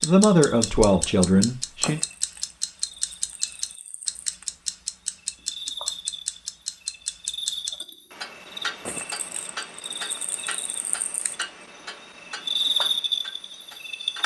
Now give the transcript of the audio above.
The mother of 12 children,